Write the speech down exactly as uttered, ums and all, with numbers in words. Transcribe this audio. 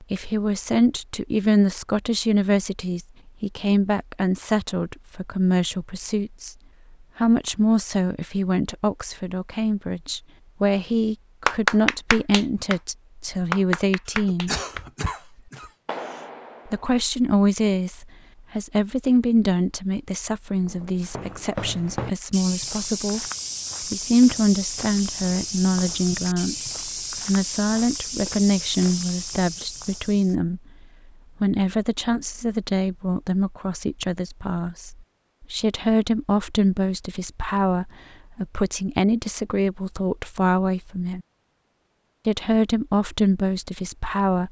If he were sent to even the Scottish universities, he came back unsettled for commercial pursuits. How much more so if he went to Oxford or Cambridge, where he could not be entered till he was eighteen. The question always is, has everything been done to make the sufferings of these exceptions as small as possible? He seemed to understand her acknowledging glance, and a silent recognition was established between them whenever the chances of the day brought them across each other's paths. She had heard him often boast of his power of putting any disagreeable thought far away from him. She had heard him often boast of his power